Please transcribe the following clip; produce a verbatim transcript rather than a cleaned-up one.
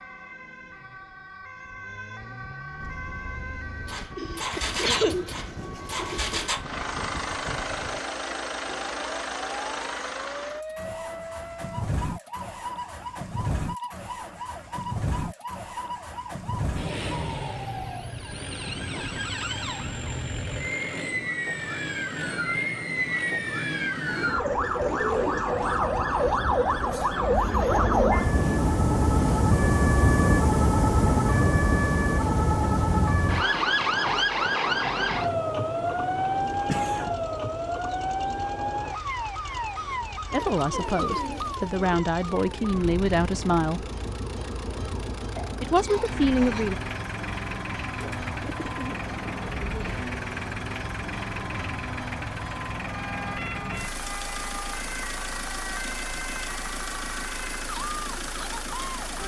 I suppose, said the round-eyed boy keenly, without a smile. It was with a feeling of real...